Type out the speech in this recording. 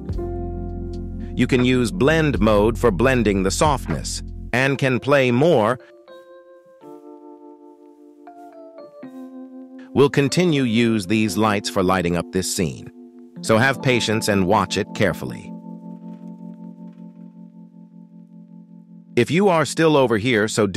You can use blend mode for blending the softness, and can play more. We'll continue use these lights for lighting up this scene, so have patience and watch it carefully. If you are still over here, so